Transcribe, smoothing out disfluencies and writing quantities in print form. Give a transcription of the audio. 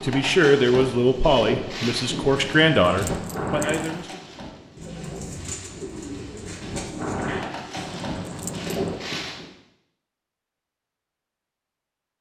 To be sure, there was little Polly, Mrs. Cork's granddaughter, but either